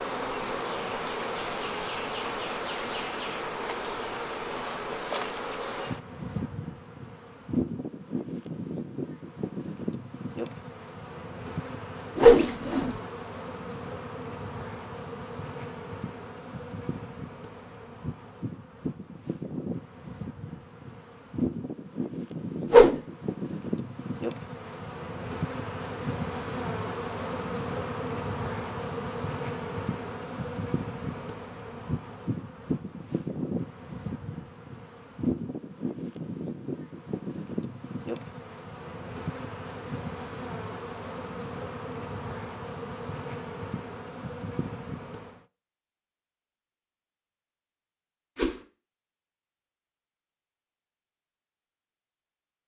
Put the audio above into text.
Yep. Yep. Yep.